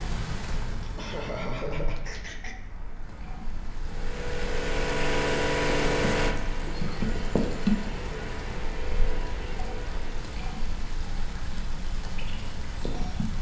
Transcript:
(no speech)